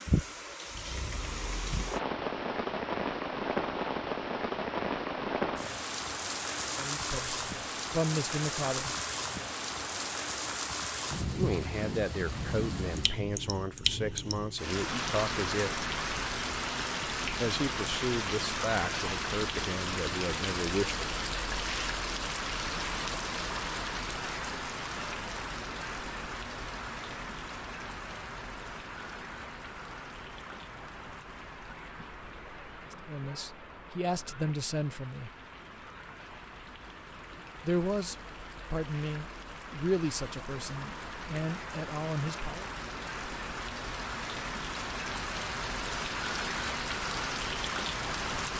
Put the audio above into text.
From Mr. Mikado. You ain't had that there coat and them pants on for 6 months, and yet you talk as he pursued this fact that occurred to him that he had never wished upon. Illness. He asked them to send for me. There was, pardon me, really such a person, and at all in his power?